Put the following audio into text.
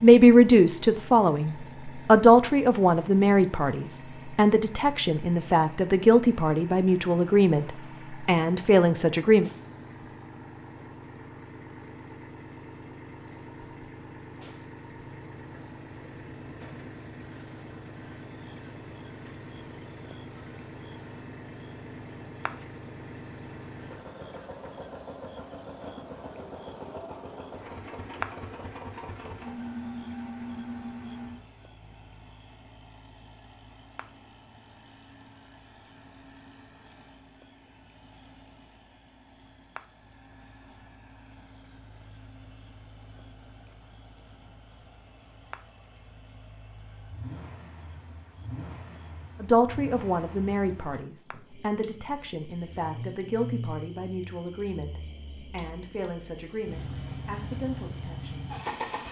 may be reduced to the following: adultery of one of the married parties, and the detection in the fact of the guilty party by mutual agreement, and failing such agreement. Adultery of one of the married parties, and the detection in the fact of the guilty party by mutual agreement, and, failing such agreement, accidental detection.